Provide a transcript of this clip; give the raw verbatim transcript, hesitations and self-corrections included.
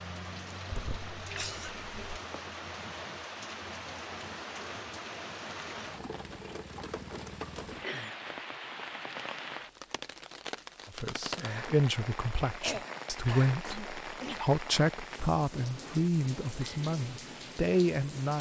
An inch of a complexion is to wait. How Jack fought and dreamed of his money day and night.